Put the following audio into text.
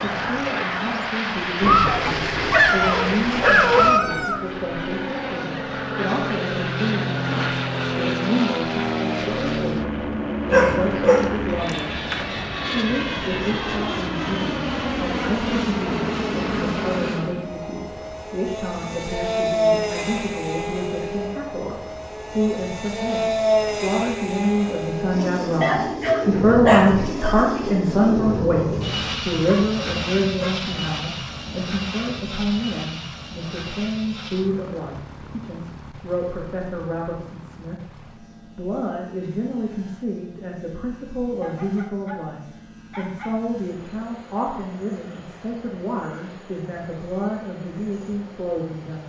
He fertilized parched and sunburnt wastes, the river of irrigation canals, and conferred upon men the sustained food of life. Wrote Professor Robertson Smith, blood is generally conceived as the principle or vehicle of life, and so the account often given in sacred waters is that the blood of the deity flows in them.